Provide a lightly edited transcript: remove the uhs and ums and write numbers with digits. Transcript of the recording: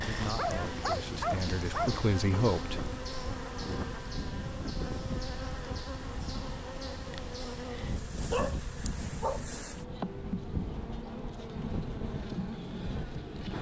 did not lower the British standard as quickly as he hoped.